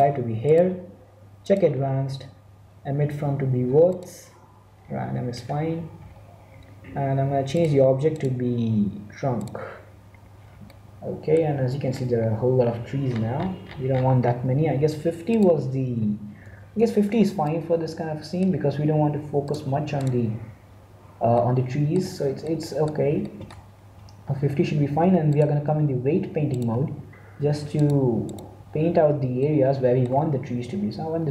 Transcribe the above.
to be here, check advanced, emit from to be words, random is fine, and I'm going to change the object to be trunk. Okay, and as you can see there are a whole lot of trees now. We don't want that many. I guess 50 was the, I guess 50 is fine for this kind of scene because we don't want to focus much on the trees, so it's okay. 50 should be fine, and we are going to come in the weight painting mode just to paint out the areas where we want the trees to be. So when